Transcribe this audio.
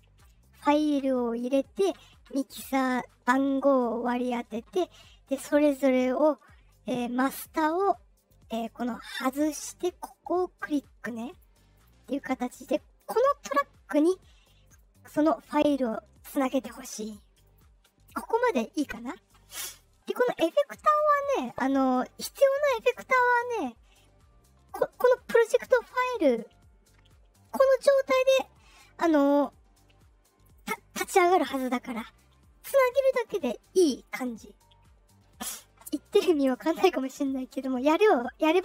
ファイルを入れて、ミキサー番号を割り当てて、で、それぞれを、マスターを、この外して、ここをクリックね。っていう形で、このトラックに、そのファイルをつなげてほしい。ここまでいいかな？で、このエフェクターはね、必要なエフェクターはね、このプロジェクトファイル、この状態で、立ち上がるはずだから、つなげるだけでいい感じ。言ってる意味わかんないかもしれないけども、やれば